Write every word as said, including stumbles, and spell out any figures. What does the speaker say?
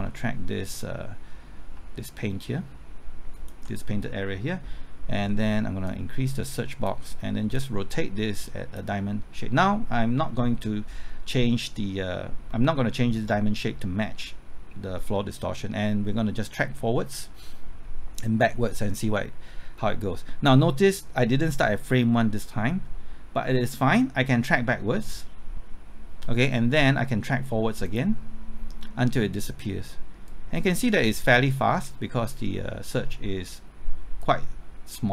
want to track this uh, this paint here, this painted area here, and then I'm going to increase the search box and then just rotate this at a diamond shape. Now I'm not going to change the uh, I'm not going to change the diamond shape to match the floor distortion, and we're going to just track forwards and backwards and see what how it goes. Now notice I didn't start at frame one this time, but it is fine. I can track backwards, okay, and then I can track forwards again until it disappears. And you can see that it's fairly fast because the uh, search is quite small.